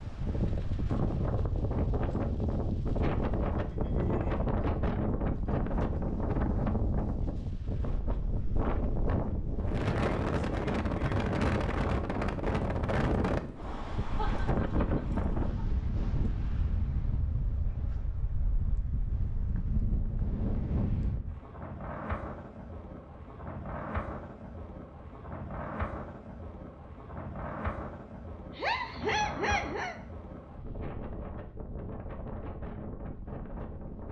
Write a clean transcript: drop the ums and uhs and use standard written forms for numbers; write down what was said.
(no speech)